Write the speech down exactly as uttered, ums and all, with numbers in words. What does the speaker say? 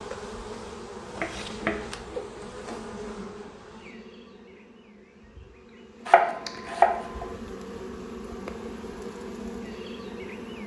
(no speech)